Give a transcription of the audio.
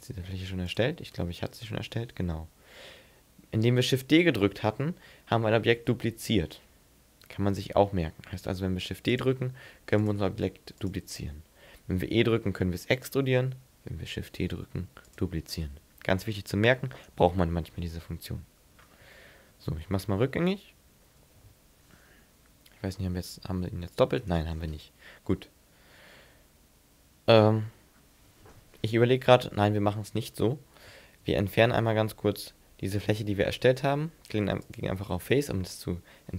Ist diese Fläche schon erstellt? Ich glaube, ich hatte sie schon erstellt. Genau. Indem wir Shift D gedrückt hatten, haben wir ein Objekt dupliziert. Kann man sich auch merken. Heißt also, wenn wir Shift D drücken, können wir unser Objekt duplizieren. Wenn wir E drücken, können wir es extrudieren. Wenn wir Shift T drücken, duplizieren. Ganz wichtig zu merken, braucht man manchmal diese Funktion. So, ich mache es mal rückgängig. Ich weiß nicht, haben wir ihn jetzt doppelt? Nein, haben wir nicht. Gut. Ich überlege gerade, nein, wir machen es nicht so. Wir entfernen einmal ganz kurz diese Fläche, die wir erstellt haben. Gehen einfach auf Face, um das zu entfernen.